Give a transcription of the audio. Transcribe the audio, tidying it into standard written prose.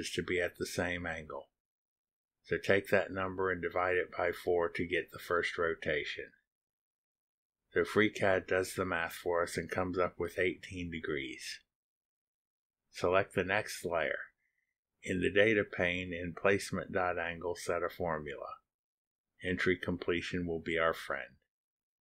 to be at the same angle. So take that number and divide it by 4 to get the first rotation. So FreeCAD does the math for us and comes up with 18 degrees. Select the next layer. In the data pane, in placement.angle, set a formula. Entry completion will be our friend.